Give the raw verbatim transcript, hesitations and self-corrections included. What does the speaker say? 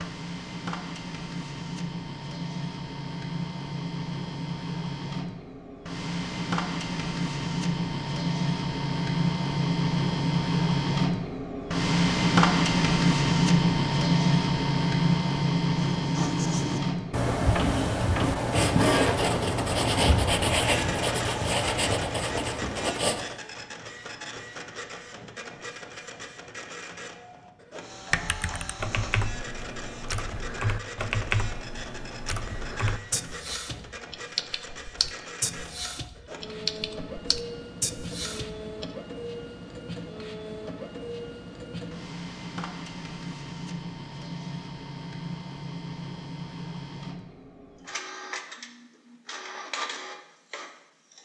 (no speech)